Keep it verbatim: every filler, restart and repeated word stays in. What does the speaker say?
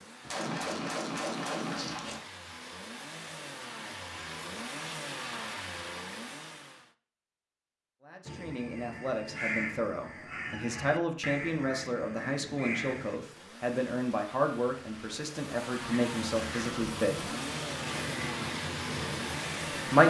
Vlad's training in athletics had been thorough, and his title of champion wrestler of the high school in Chillicothe had been earned by hard work and persistent effort to make himself physically fit. Mike